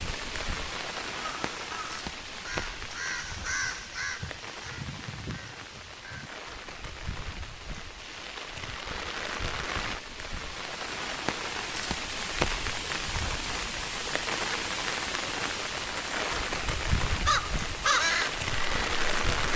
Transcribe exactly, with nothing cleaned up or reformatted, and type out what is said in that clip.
(no speech)